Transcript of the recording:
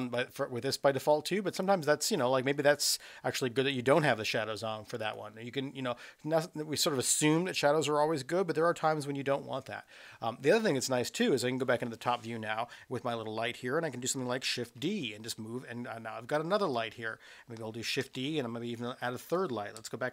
with this by default too, but sometimes that's, like maybe that's actually good that you don't have the shadows on for that one. You can, we sort of assume that shadows are always good, but there are times when you don't want that. The other thing that's nice too is I can go back into the top view now with my little light here, and I can do something like Shift D and just move, and now I've got another light here. Maybe I'll do Shift D, and I'm going to even add a third light. Let's go back